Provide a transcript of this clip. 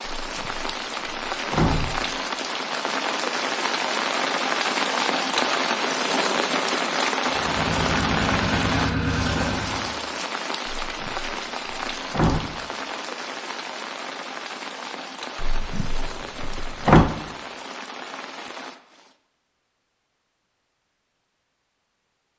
(no speech)